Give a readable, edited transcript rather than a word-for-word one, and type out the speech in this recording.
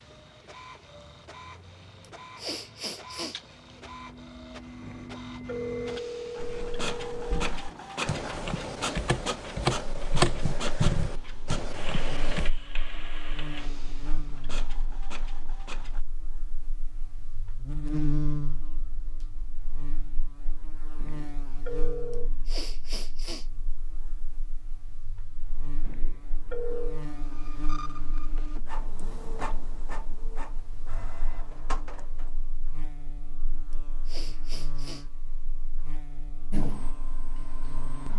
(no speech)